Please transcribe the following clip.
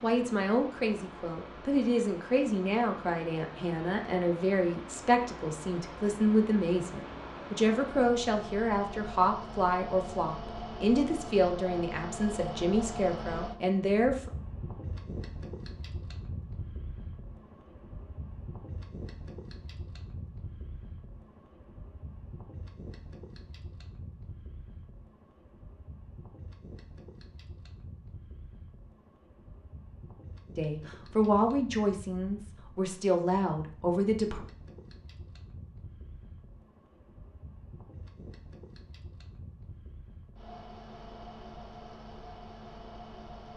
"Why, it's my old crazy quilt." "But it isn't crazy now," cried Aunt Hannah, and her very spectacles seemed to glisten with amazement. "Whichever crow shall hereafter hop, fly, or flop into this field during the absence of Jimmy Scarecrow, and therefore..." Day, for while rejoicings were still loud over the